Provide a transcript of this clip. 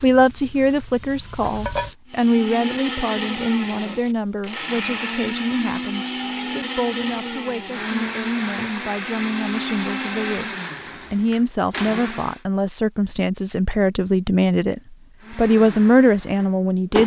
We loved to hear the flickers call, and we readily pardoned any one of their number, which as occasionally happens, was bold enough to wake us in the early morning by drumming on the shingles of the roof. And he himself never fought unless circumstances imperatively demanded it. But he was a murderous animal when he did